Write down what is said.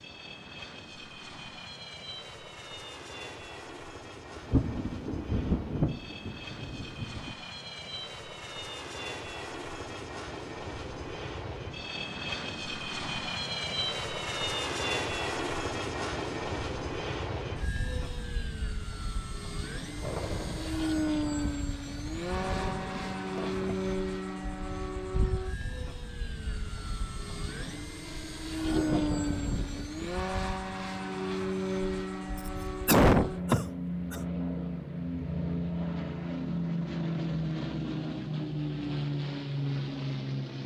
(no speech)